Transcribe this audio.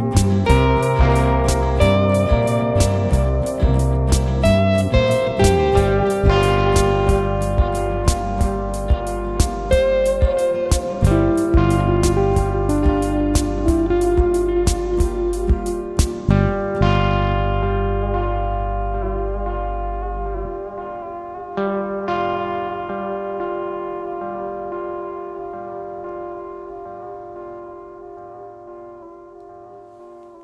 (no speech)